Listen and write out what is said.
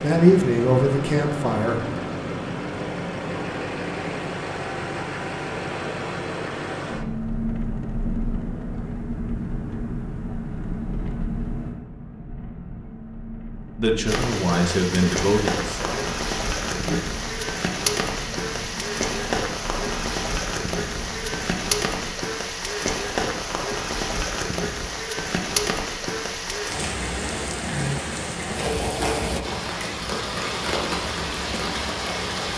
That evening over the campfire, the children wise have been devoted.